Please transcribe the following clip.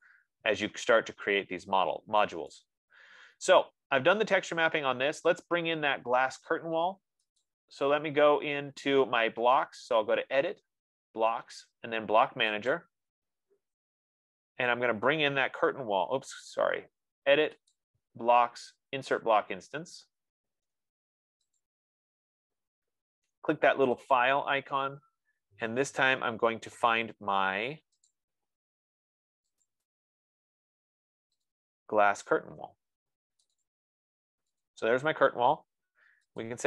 as you start to create these modules. So I've done the texture mapping on this. Let's bring in that glass curtain wall. So let me go into my blocks. So I'll go to Edit, Blocks, and then Block Manager. And I'm going to bring in that curtain wall. Oops, sorry. Edit, Blocks, Insert Block Instance. Click that little file icon. And this time I'm going to find my glass curtain wall. So there's my curtain wall. We can say